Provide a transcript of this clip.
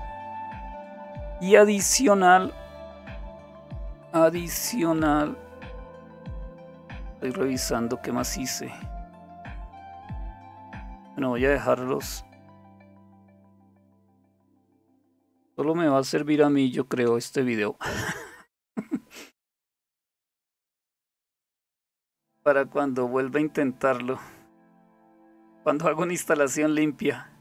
Y adicional, estoy revisando qué más hice. Bueno, voy a dejarlos. Solo me va a servir a mí, yo creo, este video. Para cuando vuelva a intentarlo. Cuando hago una instalación limpia.